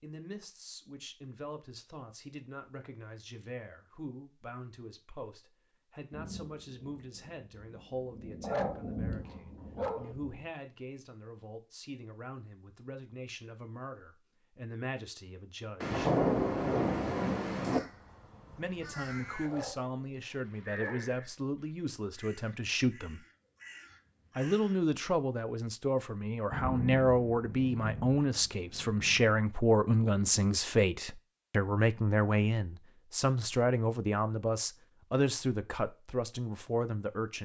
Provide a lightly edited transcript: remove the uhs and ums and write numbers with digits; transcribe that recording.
In the mists which enveloped his thoughts he did not recognize Javert, who, bound to his post, had not so much as moved his head during the whole of the attack on the barricade, and who had gazed on the revolt seething around him with the resignation of a martyr and the majesty of a judge. Many a time the coolies solemnly assured me that it was absolutely useless to attempt to shoot them. I little knew the trouble that was in store for me, or how narrow were to be my own escapes from sharing poor Ungan Singh's fate. They were making their way in, some striding over the omnibus, others through the cut, thrusting before them the urchin